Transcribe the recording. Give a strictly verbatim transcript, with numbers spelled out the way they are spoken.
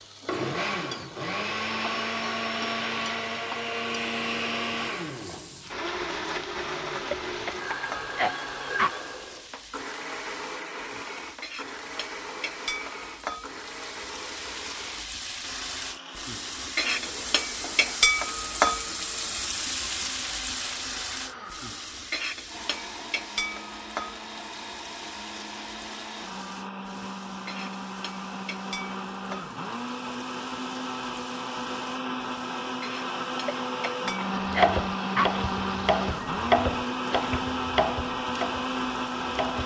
(no speech)